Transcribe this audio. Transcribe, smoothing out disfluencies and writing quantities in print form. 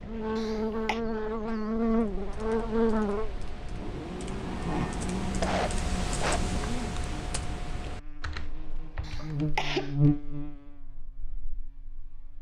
(no speech)